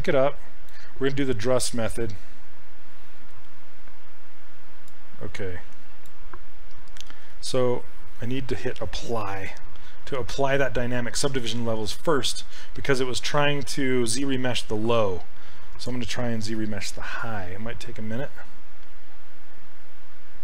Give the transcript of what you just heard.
Pick it up. We're going to do the Druss method. Okay. So I need to hit apply to apply that dynamic subdivision levels first, because it was trying to z-remesh the low. So I'm going to try and z-remesh the high. It might take a minute.